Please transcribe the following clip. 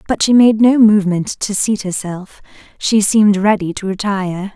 but she made no movement to seat herself. She seemed ready to retire.